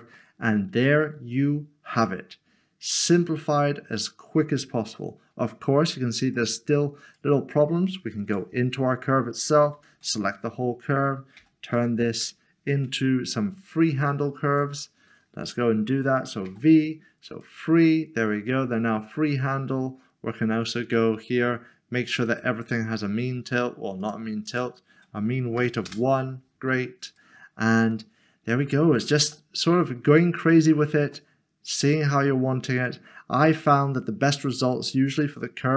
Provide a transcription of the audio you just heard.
And there you have it. Simplified as quick as possible. Of course, you can see there's still little problems. We can go into our curve itself, select the whole curve, turn this into some free handle curves. Let's go and do that. So V, so free, there we go. They're now free handle. We can also go here, make sure that everything has a mean tilt. Well, not a mean tilt, a mean weight of 1. Great. And there we go. It's just sort of going crazy with it, seeing how you're wanting it. I found that the best results usually for the curve